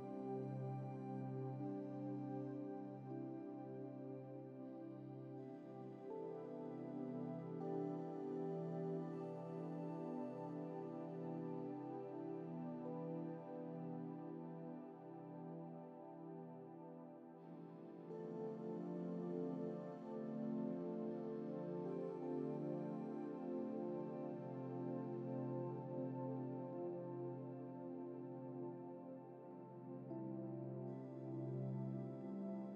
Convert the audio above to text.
(no speech)